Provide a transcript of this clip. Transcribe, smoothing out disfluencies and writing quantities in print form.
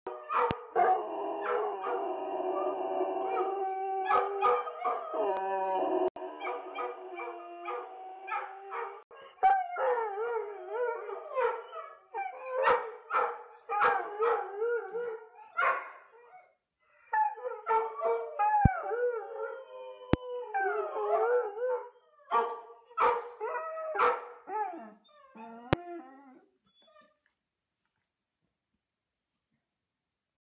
(no speech)